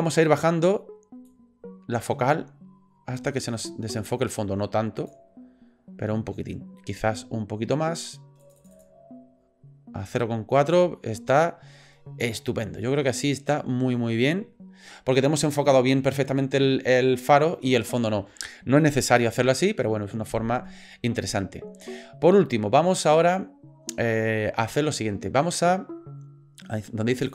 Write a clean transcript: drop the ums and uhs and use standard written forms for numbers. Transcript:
Vamos a ir bajando la focal hasta que se nos desenfoque el fondo. No tanto, pero un poquitín. Quizás un poquito más. A 0,4 está estupendo. Yo creo que así está muy muy bien. Porque tenemos enfocado bien perfectamente el faro y el fondo no. No es necesario hacerlo así, pero bueno, es una forma interesante. Por último, vamos ahora a hacer lo siguiente. Vamos a... donde dice el